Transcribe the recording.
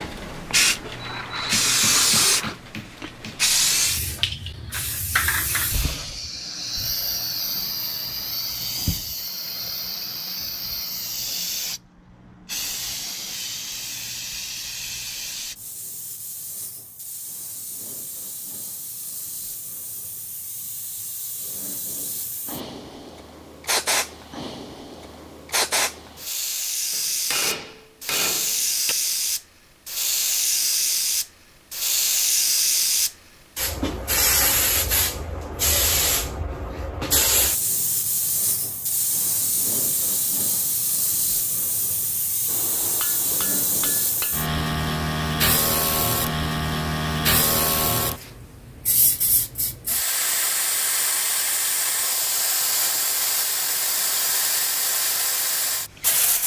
(no speech)